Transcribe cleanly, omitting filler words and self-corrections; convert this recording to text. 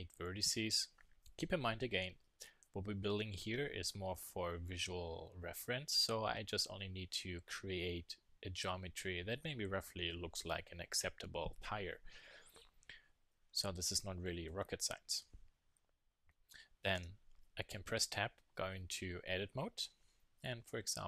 vertices. Keep in mind again, what we're building here is more for visual reference, so I just only need to create a geometry that maybe roughly looks like an acceptable tire. So this is not really rocket science. Then I can press tab, go into edit mode, and for example